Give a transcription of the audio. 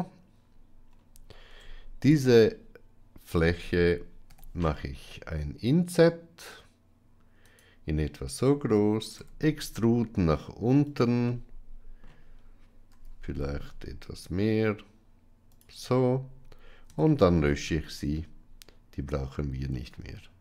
Diese Fläche mache ich ein Inset, in etwa so groß, extruden nach unten, vielleicht etwas mehr, so, und dann lösche ich sie, die brauchen wir nicht mehr.